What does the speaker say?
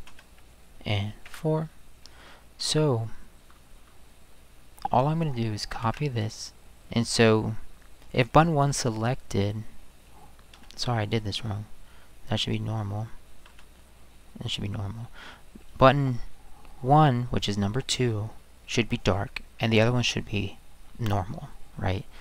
and 4. So all I'm going to do is copy this, and so if button 1 selected, sorry I did this wrong, that should be normal, that should be normal. Button 1, which is number 2, should be dark, and the other one should be normal, right?